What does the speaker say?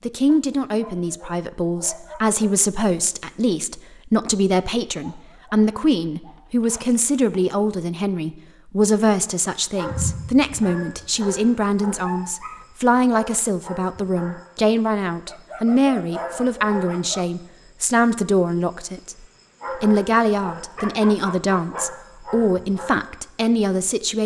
The king did not open these private balls, as he was supposed, at least, not to be their patron, and the queen, who was considerably older than Henry, was averse to such things. The next moment she was in Brandon's arms, flying like a sylph about the room. Jane ran out, and Mary, full of anger and shame, slammed the door and locked it. In La Galliard than any other dance, or, in fact, any other situation,